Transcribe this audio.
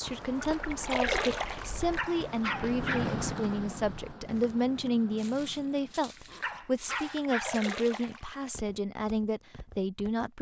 should content themselves with simply and briefly explaining a subject, and of mentioning the emotion they felt, with speaking of some brilliant passage, and adding that they do not